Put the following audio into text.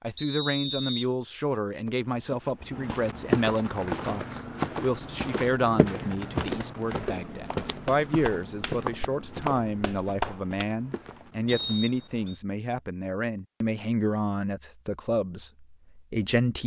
I threw the reins on the mule's shoulder and gave myself up to regrets and melancholy thoughts, whilst she fared on with me to the eastward of Baghdad. 5 years is but a short time in the life of a man, and yet many things may happen therein. He may hanger on at the clubs, a genteel